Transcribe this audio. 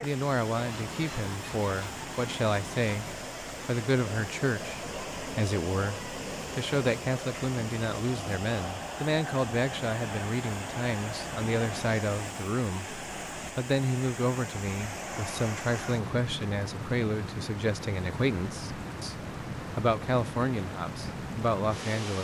Leonora wanted to keep him for, what shall I say, for the good of her church, as it were, to show that Catholic women do not lose their men. The man called Bagshaw had been reading the Times on the other side of the room, but then he moved over to me with some trifling question as a prelude to suggesting an acquaintance about Californian hops, about Los Angeles.